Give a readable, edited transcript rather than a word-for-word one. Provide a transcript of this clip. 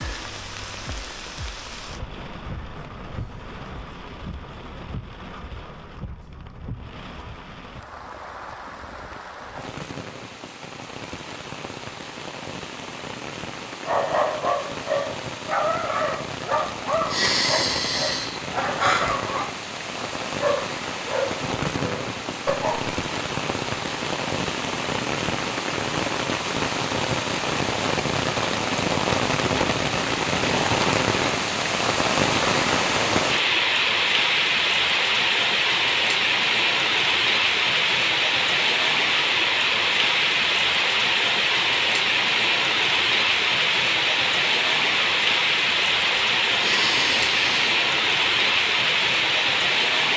(no speech)